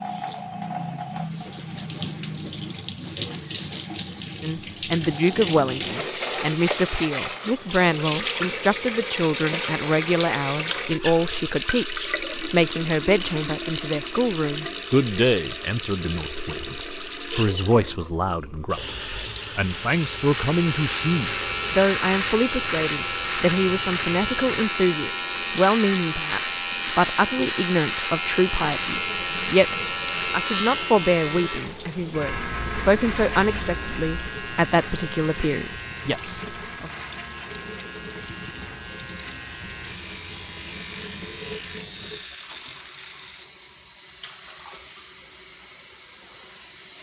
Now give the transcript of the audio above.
and the Duke of Wellington, and Mr. Peel. Miss Branwell instructed the children at regular hours in all she could teach, making her bedchamber into their schoolroom. "Good day," answered the North Wind, for his voice was loud and gruff, "and thanks for coming to see me." Though I am fully persuaded that he was some fanatical enthusiast, well-meaning perhaps, but utterly ignorant of true piety, yet I could not forbear weeping at his words, spoken so unexpectedly at that particular period. Yes.